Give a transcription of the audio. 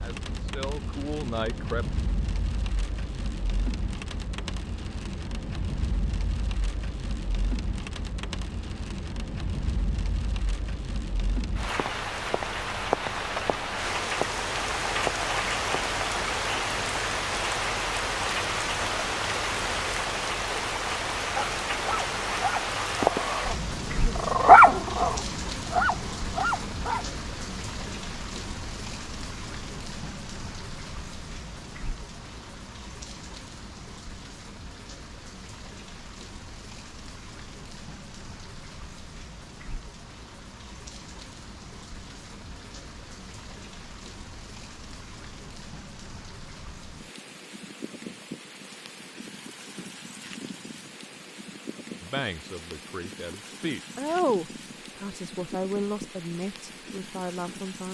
As the still cool night crept banks of the creek at its feet. Oh, that is what I will not admit, replied La Fontaine.